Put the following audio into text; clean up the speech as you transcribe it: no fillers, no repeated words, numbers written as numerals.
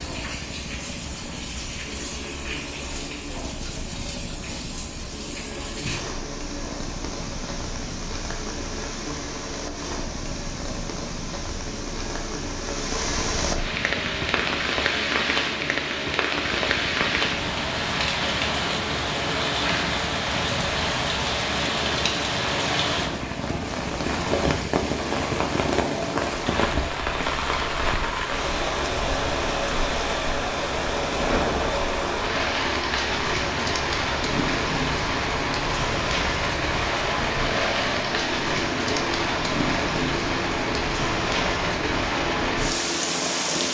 (no speech)